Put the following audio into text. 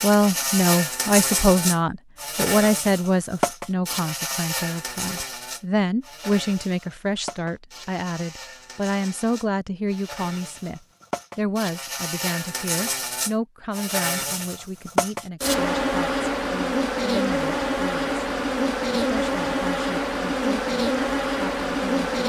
Well, no, I suppose not. But what I said was of no consequence, I replied. Then, wishing to make a fresh start, I added, but I am so glad to hear you call me Smith. There was, I began to fear, no common ground on which we could meet and exchange thoughts.